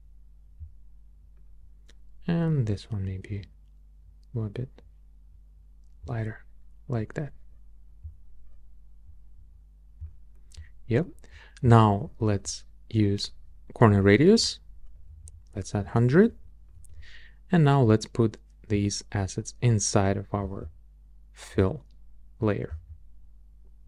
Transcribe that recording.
And this one maybe go a bit lighter, like that. Yep. Now let's use corner radius. Let's add 100. And now let's put these assets inside of our fill layer.